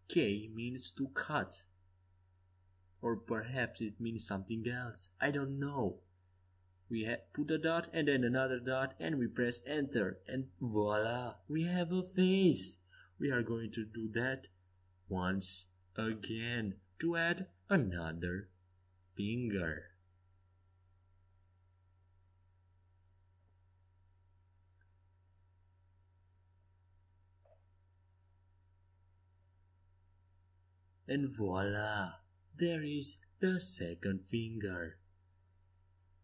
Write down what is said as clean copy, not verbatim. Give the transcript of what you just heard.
K means to cut. Or perhaps it means something else. I don't know. We put a dot and then another dot and we press enter and voila, we have a face. We are going to do that once again to add another finger. And voila, there is the second finger.